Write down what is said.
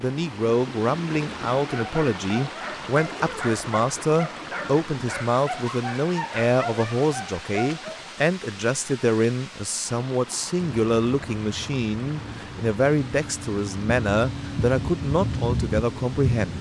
The Negro, grumbling out an apology, went up to his master, opened his mouth with a knowing air of a horse jockey, and adjusted therein a somewhat singular-looking machine in a very dexterous manner that I could not altogether comprehend.